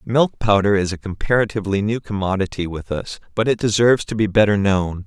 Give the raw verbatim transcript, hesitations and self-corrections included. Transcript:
Milk powder is a comparatively new commodity with us, but it deserves to be better known.